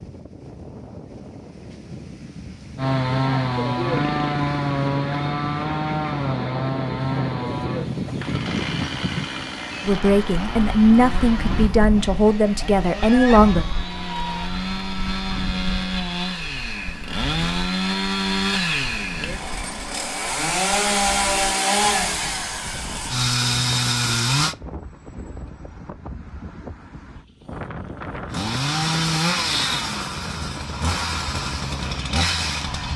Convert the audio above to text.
Were breaking, and that nothing could be done to hold them together any longer.